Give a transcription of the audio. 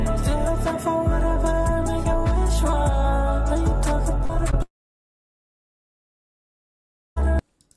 (no speech)